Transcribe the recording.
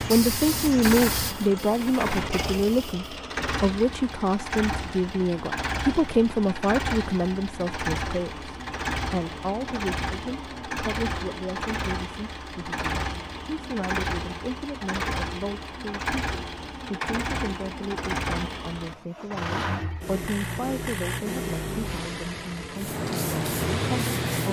When the thinking removed, they brought him a particular liquor, of which he caused them to give me a glass. People came from afar to recommend themselves to his prayers, and all who would take him published what blessings they received to his name. He surrounded with an infinite number of boastful people, who came to congratulate their friends on their safe arrival, or to inquire for those they had left behind them in the country.